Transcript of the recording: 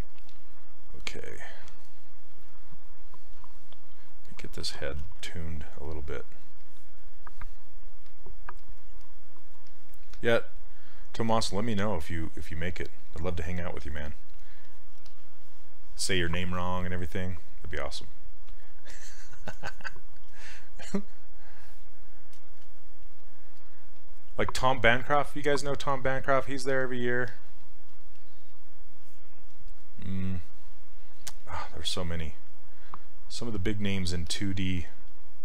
Okay. Get this head tuned a little bit. Yeah, Tomas, let me know if you make it. I'd love to hang out with you, man. Say your name wrong and everything. It'd be awesome. Like Tom Bancroft, you guys know Tom Bancroft? He's there every year. There's so many. Some of the big names in 2D